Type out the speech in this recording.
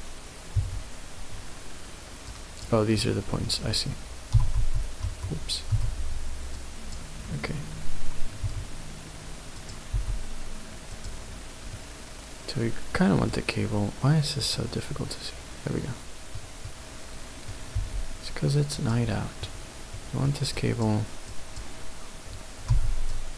Oh, these are the points. I see. Oops. Okay. So we kind of want the cable. Why is this so difficult to see? There we go. It's because it's night out. We want this cable